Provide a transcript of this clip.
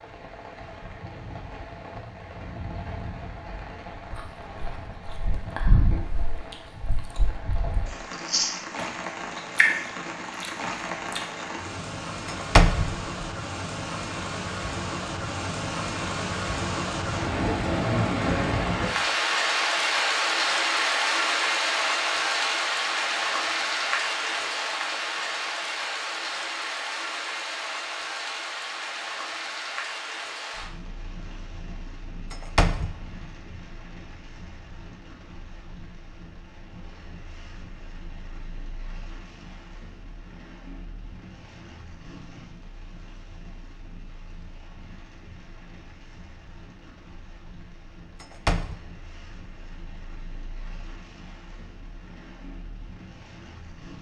(no speech)